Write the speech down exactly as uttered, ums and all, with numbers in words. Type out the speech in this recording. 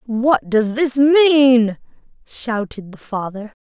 "What does this mean?" shouted the father.